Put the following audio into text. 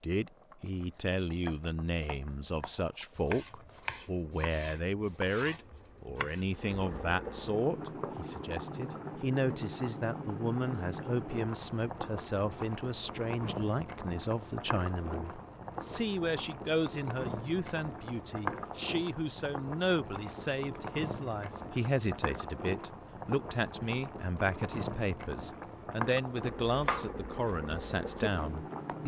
Did he tell you the names of such folk, or where they were buried, or anything of that sort? He suggested. He notices that the woman has opium smoked herself into a strange likeness of the Chinaman. See where she goes in her youth and beauty, she who so nobly saved his life. He hesitated a bit, looked at me and back at his papers, and then with a glance at the coroner sat down.